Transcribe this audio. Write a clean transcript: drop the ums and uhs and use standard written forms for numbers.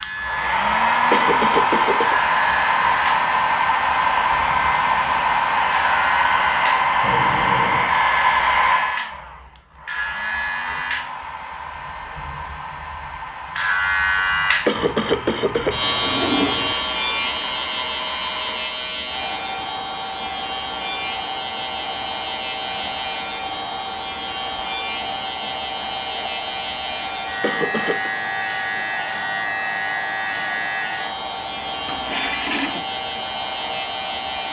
(no speech)